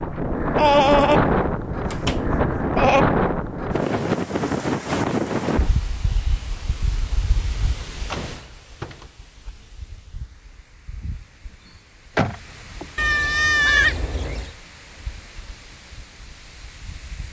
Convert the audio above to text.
(no speech)